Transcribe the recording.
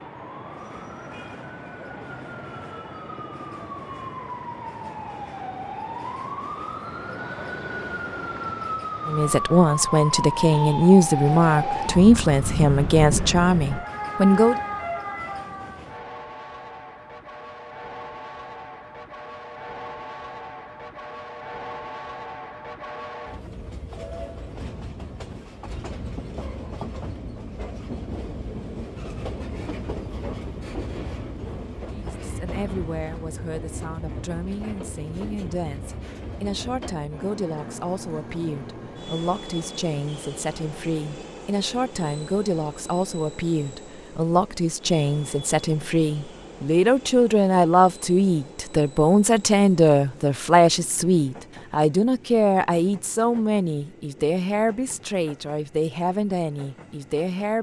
Hermes at once went to the king and used the remark to influence him against Charming. When Gold and everywhere was heard the sound of drumming and singing and dancing. In a short time, Goldilocks also appeared, unlocked his chains and set him free. In a short time, Goldilocks also appeared, unlocked his chains and set him free. Little children I love to eat, their bones are tender, their flesh is sweet. I do not care, I eat so many, if their hair be straight or if they haven't any, if their hair